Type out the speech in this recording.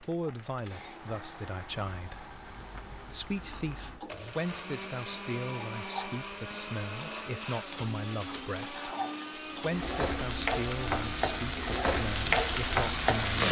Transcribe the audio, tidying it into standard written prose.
Forward, violet, thus did I chide. Sweet thief, whence didst thou steal thy sweet that smells, if not from my love's breath? Whence didst thou steal thy sweet that smells, if not from my